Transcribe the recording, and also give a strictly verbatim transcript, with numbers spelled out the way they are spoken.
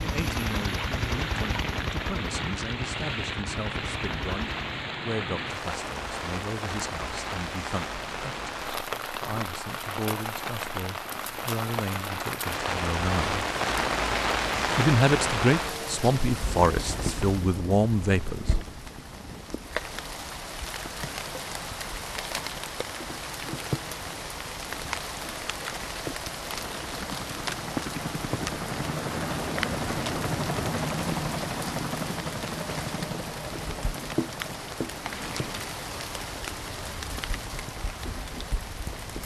eighteen-year-old Henry went to premises and established himself at Speedrun, where Doctor Plastics made over his house and defunct effect. I was sent to board in Strasbourg, where I remained until eighteen oh nine. It inhabits the great, swampy forests filled with warm vapors.